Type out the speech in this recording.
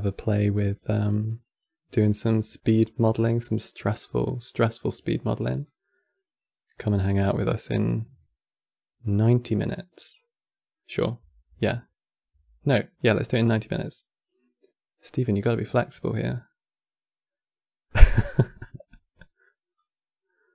have a play with doing some speed modeling, some stressful speed modeling. Come and hang out with us in 90 minutes. Sure. Yeah. No. Yeah, let's do it in 90 minutes. Stephen, you got to be flexible here.